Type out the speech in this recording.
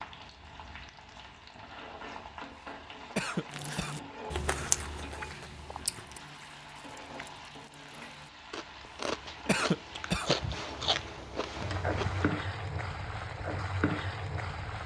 (no speech)